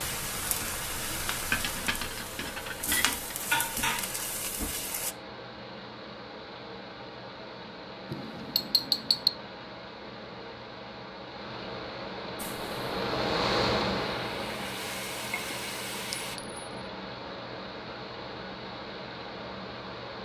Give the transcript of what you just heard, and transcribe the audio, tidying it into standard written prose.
(no speech)